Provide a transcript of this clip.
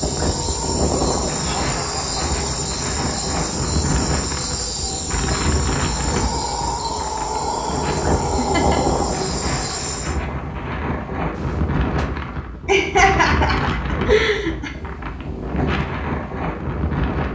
(no speech)